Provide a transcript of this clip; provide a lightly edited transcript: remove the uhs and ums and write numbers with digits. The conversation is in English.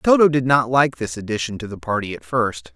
Toto did not like this addition to the party at first,